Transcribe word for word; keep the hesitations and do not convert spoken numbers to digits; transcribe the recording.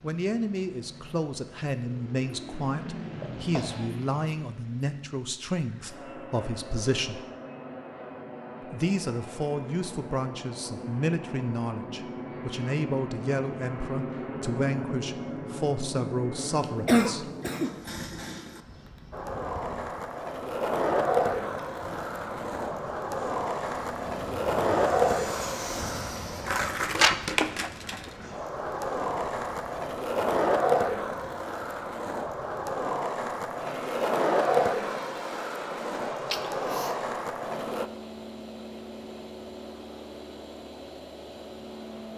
When the enemy is close at hand and remains quiet, he is relying on the natural strength of his position. These are the four useful branches of military knowledge which enabled the Yellow Emperor to vanquish four several sovereigns.